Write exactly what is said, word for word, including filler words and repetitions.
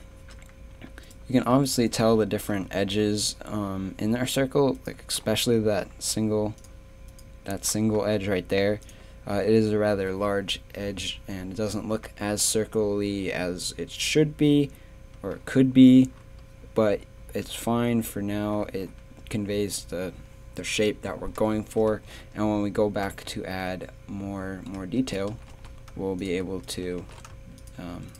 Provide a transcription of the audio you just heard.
You can obviously tell the different edges um, in our circle, like especially that single that single edge right there. Uh, it is a rather large edge and it doesn't look as circle-y as it should be or it could be, but it's fine for now. It conveys the the shape that we're going for, and when we go back to add more more detail, we'll be able to um,